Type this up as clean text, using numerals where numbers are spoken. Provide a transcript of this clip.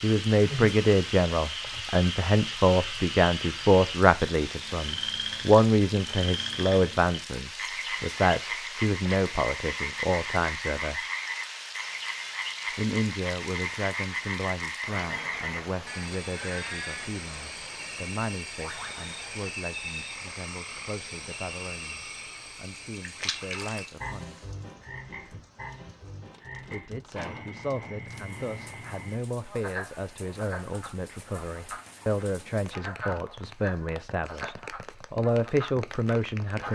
He was made Brigadier General, and henceforth began to force rapidly to front. One reason for his slow advancements was that he was no politician or time server. In India, where the dragon symbolizes drought and the western river deities are female, the Manu-fish and flood legends resemble closely the Babylonians, and seem to throw light upon it. It did so, he solved it, and thus had no more fears as to his own ultimate recovery. The builder of trenches and forts was firmly established. Although official promotion had